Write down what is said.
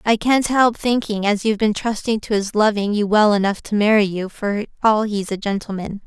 I can't help thinking, as you've been trusting to his loving you well enough to marry you, for all he's a gentleman.